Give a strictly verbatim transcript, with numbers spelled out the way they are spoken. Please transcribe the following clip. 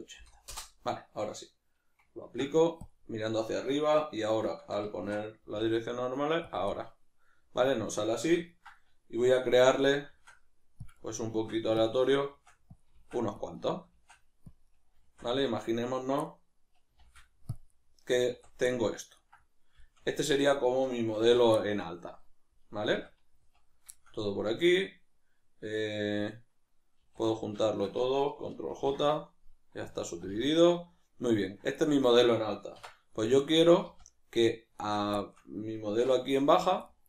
ochenta. Vale, ahora sí. Lo aplico mirando hacia arriba y ahora al poner la dirección normal, ahora. Vale, nos sale así y voy a crearle pues un poquito aleatorio unos cuantos. Vale, imaginémonos que tengo esto. Este sería como mi modelo en alta. Vale, todo por aquí. Eh, puedo juntarlo todo, control J, ya está subdividido. Muy bien, este es mi modelo en alta. Pues yo quiero que a mi modelo aquí en baja